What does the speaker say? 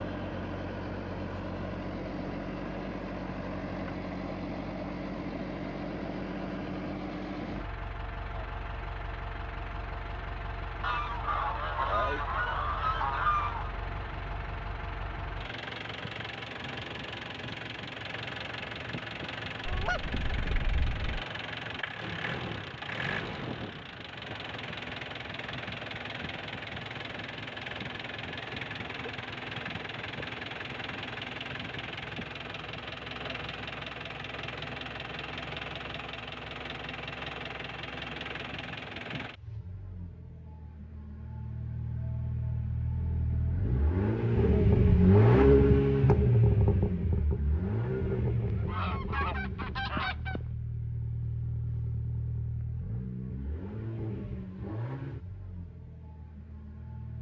(no speech)